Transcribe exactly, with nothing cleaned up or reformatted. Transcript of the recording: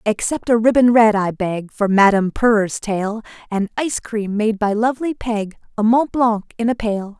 except a ribbon red I beg for Madame Purr's tail, and ice cream made by lovely Peg, a Mont Blanc in a pail.